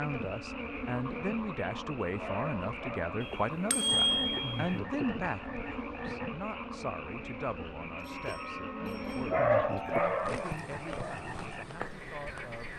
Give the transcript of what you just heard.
around us, and then we dashed away far enough to gather quite another crowd, and then back perhaps, not sorry to double on our steps if we were, taking every